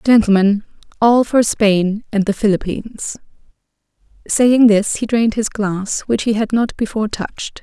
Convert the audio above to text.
Gentlemen, all for Spain and the Philippines." Saying this, he drained his glass, which he had not before touched.